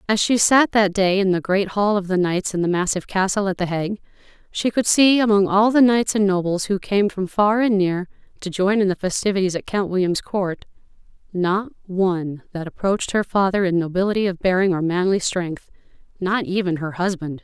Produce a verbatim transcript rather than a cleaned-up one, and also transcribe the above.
As she sat that day in the great hall of the knights in the massive castle at The Hague, she could see among all the knights and nobles who came from far and near to join in the festivities at Count William's court, not one that approached her father in nobility of bearing or manly strength, not even her husband.